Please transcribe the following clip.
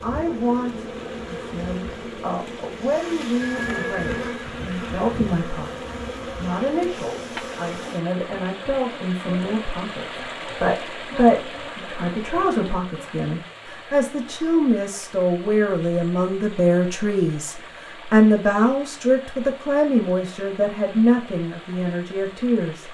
I want him, when we break, and felt in my pocket. Not initials, I said, and I felt in some more pockets. But tried the trouser pockets again, as the chill mist stole wearily among the bare trees, and the boughs dripped with a clammy moisture that had nothing of the energy of tears.